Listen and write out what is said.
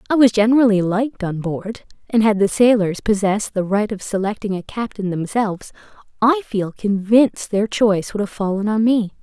I was generally liked on board, and had the sailors possessed the right of selecting a captain themselves, I feel convinced their choice would have fallen on me.